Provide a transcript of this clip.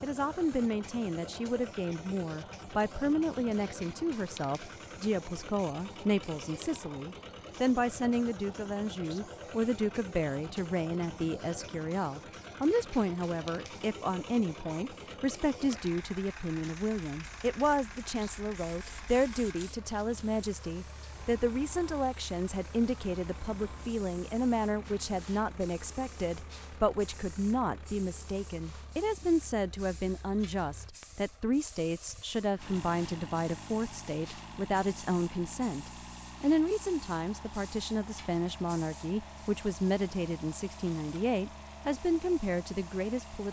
It has often been maintained that she would have gained more by permanently annexing to herself Giampuscoa, Naples and Sicily, than by sending the Duke of Anjou or the Duke of Berry to reign at the Escurial. On this point, however, if on any point, respect is due to the opinion of William. It was, the Chancellor wrote, their duty to tell His Majesty that the recent elections had indicated the public feeling in a manner which had not been expected, but which could not be mistaken. It has been said to have been unjust that 3 states should have combined to divide a 4th state without its own consent. And in recent times the partition of the Spanish monarchy, which was meditated in 1698, has been compared to the greatest political